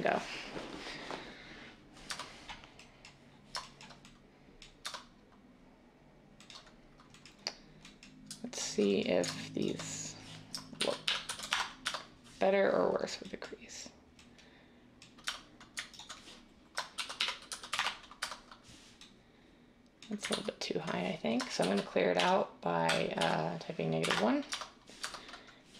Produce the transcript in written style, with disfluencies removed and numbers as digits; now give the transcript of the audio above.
Go. Let's see if these look better or worse with the crease. That's a little bit too high, I think. So I'm going to clear it out by typing -1.